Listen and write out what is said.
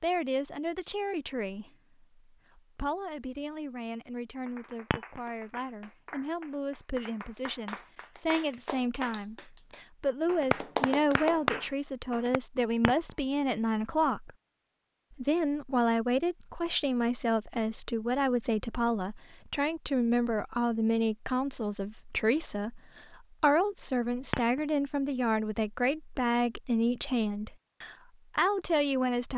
There it is, under the cherry tree. Paula obediently ran and returned with the required ladder, and helped Louis put it in position, saying at the same time, "But Louis, you know well that Teresa told us that we must be in at 9 o'clock. Then, while I waited, questioning myself as to what I would say to Paula, trying to remember all the many counsels of Teresa, our old servant staggered in from the yard with a great bag in each hand. "I'll tell you when it's time